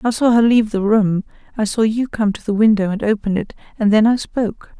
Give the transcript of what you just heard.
I saw her leave the room. I saw you come to the window and open it, and then I spoke.